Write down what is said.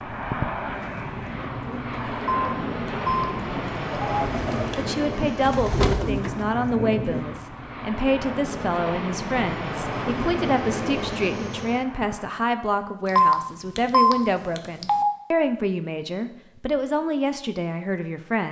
But she would pay double for the things not on the waybills, and pay to this fellow and his friends. He pointed up a steep street which ran past a high block of warehouses with every window broken. "Caring for you, Major, but it was only yesterday I heard of your friend.